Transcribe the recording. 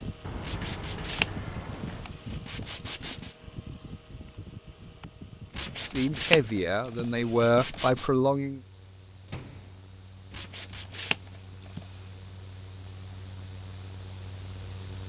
Seem heavier than they were by prolonging.